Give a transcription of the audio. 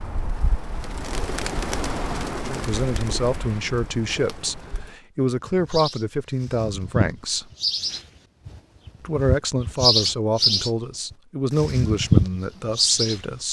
presented himself to insure 2 ships. It was a clear profit of 15,000 francs. What our excellent father so often told us, it was no Englishman that thus saved us.